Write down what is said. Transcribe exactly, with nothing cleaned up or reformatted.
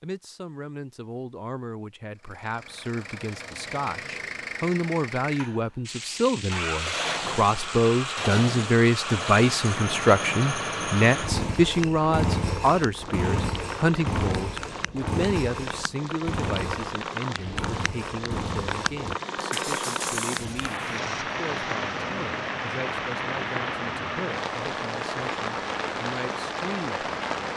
Amidst some remnants of old armor which had perhaps served against the Scotch, hung the more valued weapons of sylvan war: crossbows, guns of various device and construction, nets, fishing rods, otter spears, hunting poles, with many other singular devices and engines for taking or killing game, sufficient to enable me to keep a corresponding tone as I express my gratitude to her for taking my assumption and my extreme